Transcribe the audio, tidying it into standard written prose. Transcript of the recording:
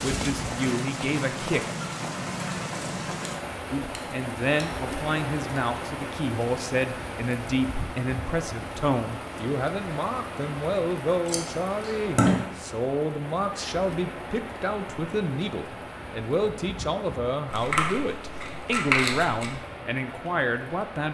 with this view, he gave a kick. And then, applying his mouth to the keyhole, said in a deep and impressive tone, "You haven't marked them well, though, Charlie. So the marks shall be picked out with a needle, and we'll teach Oliver how to do it." Eagerly round and inquired what that